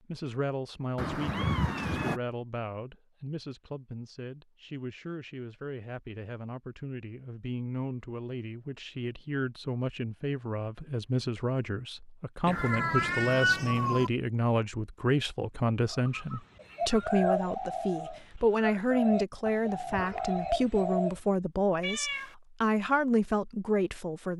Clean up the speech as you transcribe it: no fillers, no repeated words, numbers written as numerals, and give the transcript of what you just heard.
Mrs. Rattle smiled sweetly. Mr. Rattle bowed, and Mrs. Clubman said she was sure she was very happy to have an opportunity of being known to a lady which she had heard so much in favor of as Mrs. Rogers, a compliment which the last-named lady acknowledged with graceful condescension. Took me without the fee, but when I heard him declare the fact in the pupil room before the boys, I hardly felt grateful for